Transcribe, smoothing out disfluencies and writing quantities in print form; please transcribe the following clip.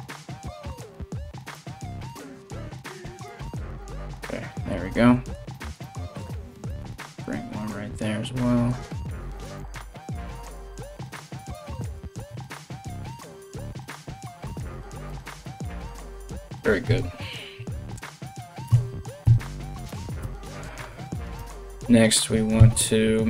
Okay, there we go. Bring one right there as well. Very good. Next, we want to